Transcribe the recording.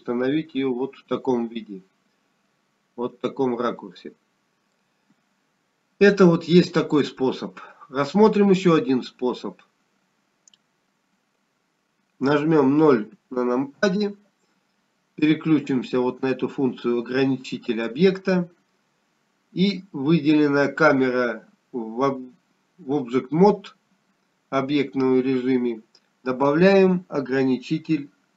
установить ее вот в таком виде. Вот в таком ракурсе. Это вот есть такой способ. Рассмотрим еще один способ. Нажмем 0 на нампаде. Переключимся вот на эту функцию ограничитель объекта. И выделенная камера в Object Mode объектном режиме. Добавляем ограничитель